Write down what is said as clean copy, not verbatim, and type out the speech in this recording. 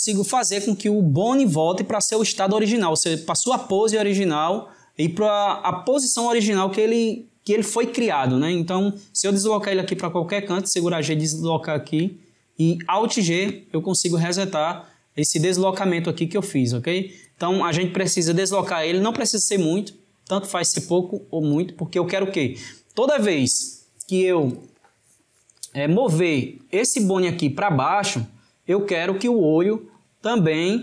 consigo fazer com que o Bonnie volte para seu estado original, ou seja, para sua pose original e para a posição original que ele foi criado, né? Então, se eu deslocar ele aqui para qualquer canto, segurar G, deslocar aqui e Alt G, eu consigo resetar esse deslocamento aqui que eu fiz, ok? Então, a gente precisa deslocar ele, não precisa ser muito, tanto faz ser pouco ou muito, porque eu quero o quê? Toda vez que eu mover esse Bonnie aqui para baixo, eu quero que o olho também